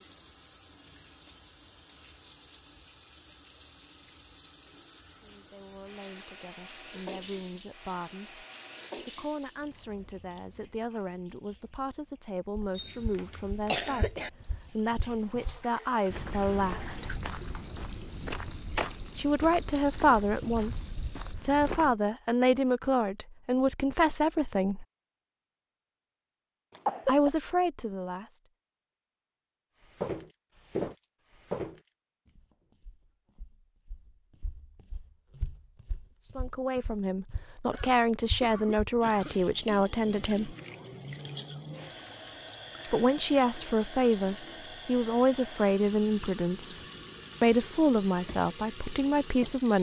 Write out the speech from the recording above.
They were alone together in their rooms at Baden. The corner answering to theirs at the other end was the part of the table most removed from their sight, and that on which their eyes fell last. She would write to her father at once, to her father and Lady Macleod, and would confess everything. I was afraid to the last. Slunk away from him, not caring to share the notoriety which now attended him. But when she asked for a favour, he was always afraid of an imprudence. Made a fool of myself by putting my piece of money